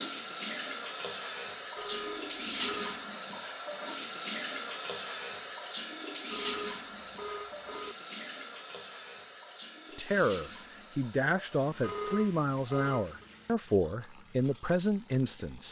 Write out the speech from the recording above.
Terror, he dashed off at 3 miles an hour. Therefore, in the present instance,